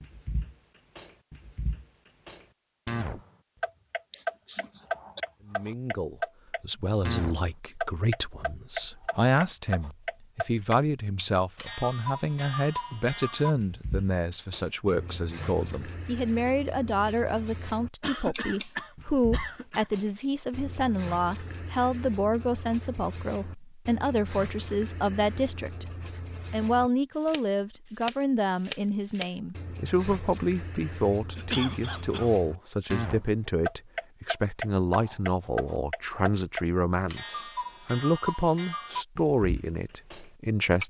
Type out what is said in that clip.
Mingle as well as like great ones. I asked him if he valued himself upon having a head better turned than theirs for such works, as he called them. He had married a daughter of the Count di Poppi, who, at the decease of his son-in-law, held the Borgo San Sepolcro and other fortresses of that district, and while Niccolò lived, governed them in his name. It will probably be thought tedious to all such as dip into it, expecting a light novel or transitory romance, and look upon story in it, interest